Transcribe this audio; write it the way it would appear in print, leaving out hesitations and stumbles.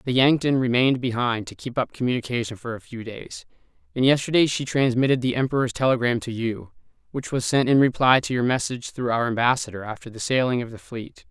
The Yankton remained behind to keep up communication for a few days, and yesterday she transmitted the Emperor's telegram to you, which was sent in reply to your message through our ambassador after the sailing of the fleet.